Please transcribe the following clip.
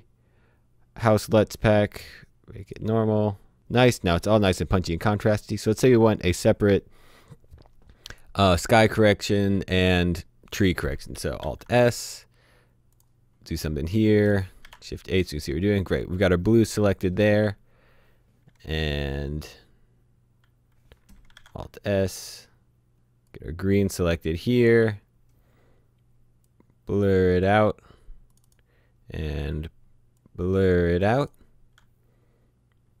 House Let's Pack, make it normal. Nice. Now it's all nice and punchy and contrasty. So let's say we want a separate sky correction and tree correction. So Alt S, do something here. Shift H, so you can see what we're doing. Great. We've got our blue selected there. And Alt S, get our green selected here. Blur it out. And blur it out.